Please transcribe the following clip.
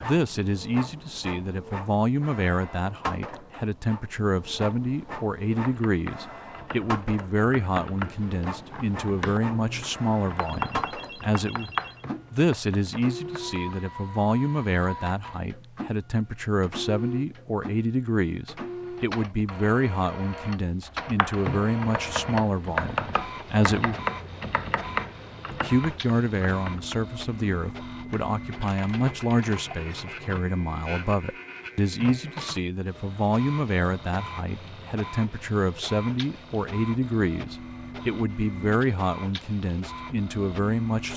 This, it is easy to see that if a volume of air at that height had a temperature of 70 or 80 degrees, it would be very hot when condensed into a very much smaller volume. This, it is easy to see that if a volume of air at that height had a temperature of 70 or 80 degrees, it would be very hot when condensed into a very much smaller volume. A cubic yard of air on the surface of the Earth would occupy a much larger space if carried a mile above it. It is easy to see that if a volume of air at that height had a temperature of 70 or 80 degrees, it would be very hot when condensed into a very much